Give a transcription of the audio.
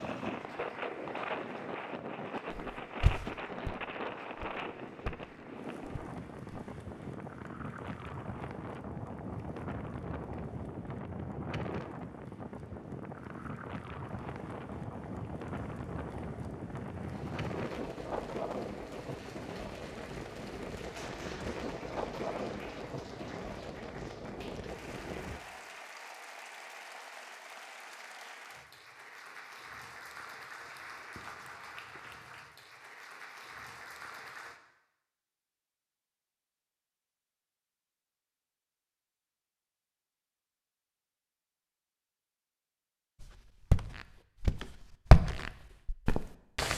(no speech)